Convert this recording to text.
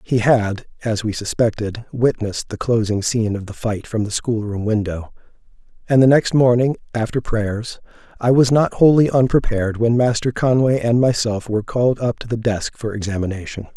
He had, as we suspected, witnessed the closing scene of the fight from the schoolroom window. And the next morning, after prayers, I was not wholly unprepared when Master Conway and myself were called up to the desk for examination.